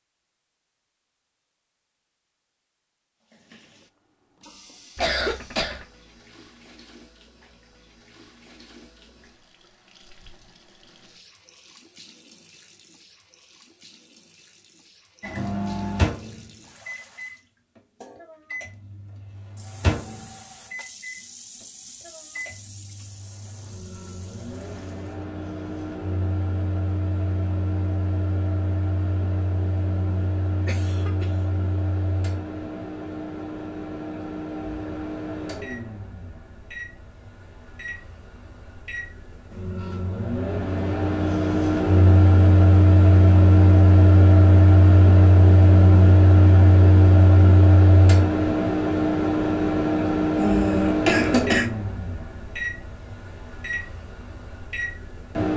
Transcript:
(no speech)